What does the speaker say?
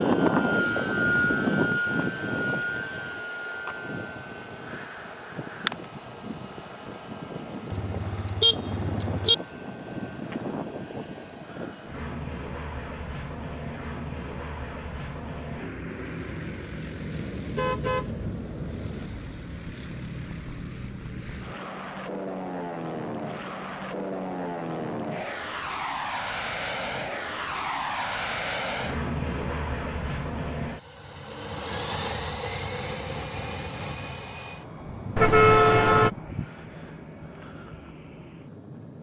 (no speech)